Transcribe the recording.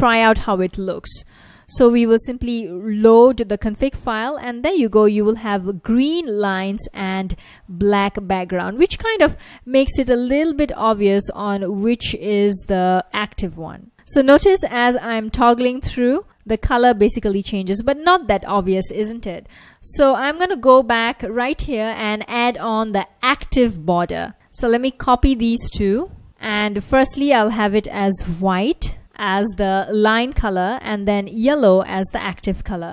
try out how it looks. So we will simply load the config file, and there you go, you will have green lines and black background, which kind of makes it a little bit obvious on which is the active one. So notice as I'm toggling through, the color basically changes, but not that obvious, isn't it? So I'm going to go back right here and add on the active border. So let me copy these two, and firstly I'll have it as white as the line color and then yellow as the active color.